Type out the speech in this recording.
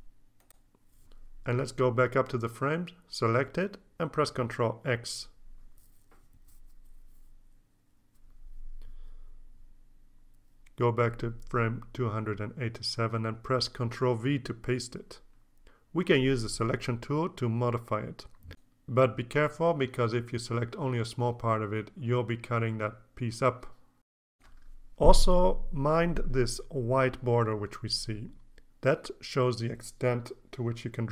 And let's go back up to the frame, select it and press Ctrl X. Go back to frame 287 and press Ctrl V to paste it. We can use the selection tool to modify it. But be careful, because if you select only a small part of it, you'll be cutting that piece up. Also, mind this white border which we see. That shows the extent to which you can